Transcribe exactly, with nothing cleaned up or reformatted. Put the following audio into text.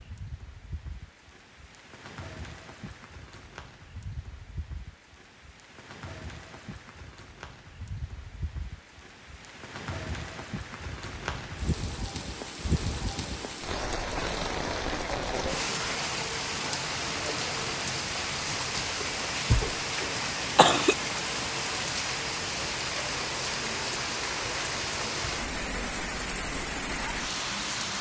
(no speech)